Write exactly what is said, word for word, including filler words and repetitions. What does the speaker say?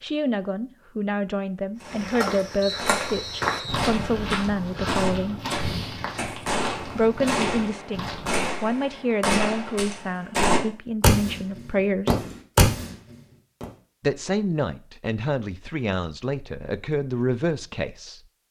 Shiunagon, who now joined them and heard their birthday speech, consoled Nan with the following. Broken and indistinct, one might hear the melancholy sound of the sleepy intonation of prayers. That same night, and hardly three hours later, occurred the reverse case.